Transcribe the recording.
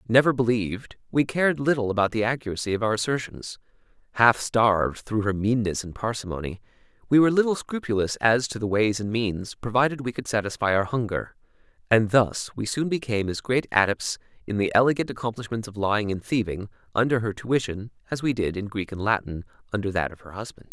never believed, we cared little about the accuracy of our assertions. Half-starved through her meanness and parsimony, we were little scrupulous as to the ways and means, provided we could satisfy our hunger, and thus we soon became as great adepts in the elegant accomplishments of lying and thieving under her tuition as we did in Greek and Latin under that of her husband.